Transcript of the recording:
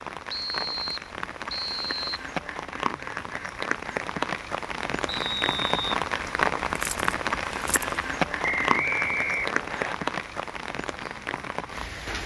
(no speech)